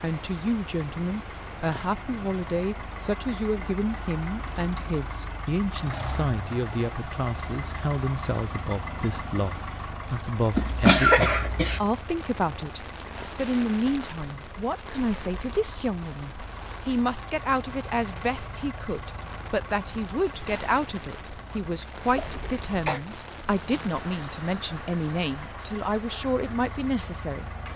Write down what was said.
and to you, gentlemen, a happy holiday such as you have given him and his." The ancient society of the upper classes held themselves above this law, as above every other. "I'll think about it. But in the meantime, what can I say to this young woman? He must get out of it as best he could, but that he would get out of it he was quite determined. I did not mean to mention any name till I was sure it might be necessary.